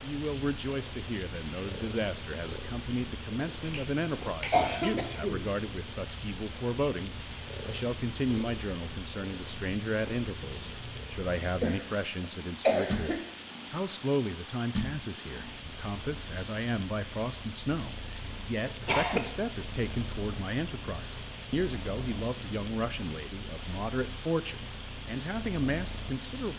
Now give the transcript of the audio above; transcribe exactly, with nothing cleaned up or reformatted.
You will rejoice to hear that no disaster has accompanied the commencement of an enterprise you have regarded with such evil forebodings. I shall continue my journal concerning the stranger at intervals, should I have any fresh incidents to record. How slowly the time passes here, compassed as I am by frost and snow. Yet a second step is taken toward my enterprise. Years ago he loved a young Russian lady of moderate fortune, and having amassed considerable